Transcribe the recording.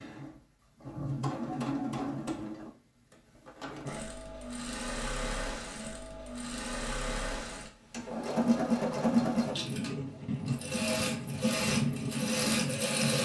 (no speech)